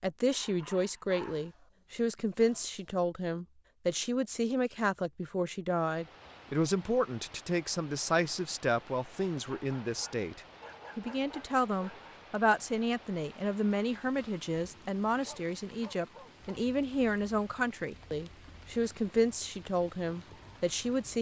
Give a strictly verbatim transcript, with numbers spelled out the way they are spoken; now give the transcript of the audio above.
At this she rejoiced greatly. She was convinced, she told him, that she would see him a Catholic before she died. It was important to take some decisive step while things were in this state. He began to tell them about Saint Anthony and of the many hermitages and monasteries in Egypt, and even here in his own country. She was convinced, she told him, that she would see